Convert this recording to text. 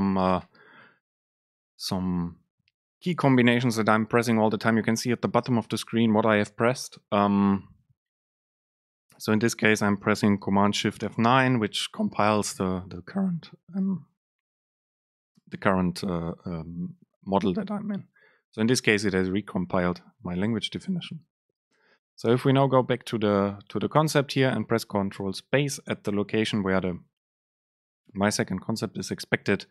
key combinations that I'm pressing all the time. You can see at the bottom of the screen what I have pressed. So in this case, I'm pressing Command-Shift F9, which compiles the current model that I'm in. So in this case, it has recompiled my language definition. So if we now go back to the concept here and press Control Space at the location where my second concept is expected,